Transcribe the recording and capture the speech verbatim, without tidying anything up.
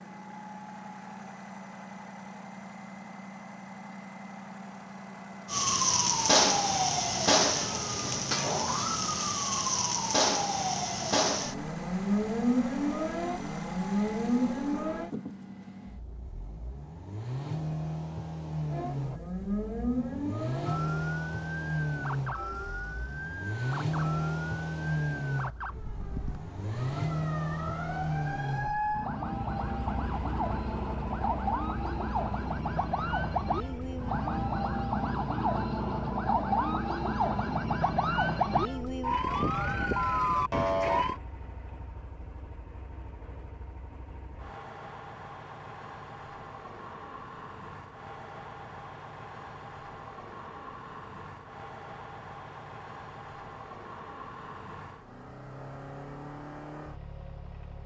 (no speech)